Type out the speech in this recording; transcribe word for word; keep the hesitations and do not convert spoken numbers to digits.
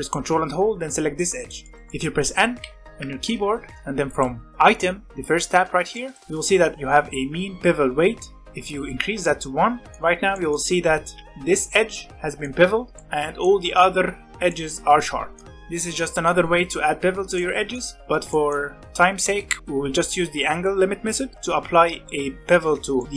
Press Control and hold, then select this edge. If you press N on your keyboard, and then from Item, the first tab right here, you will see that you have a mean bevel weight. If you increase that to one, right now you will see that this edge has been beveled and all the other edges are sharp. This is just another way to add bevel to your edges, but for time's sake, we will just use the angle limit method to apply a bevel to the